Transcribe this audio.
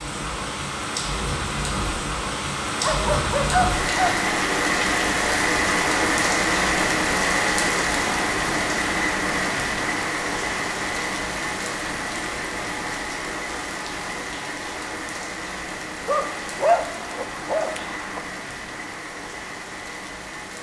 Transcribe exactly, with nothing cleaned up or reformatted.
(no speech)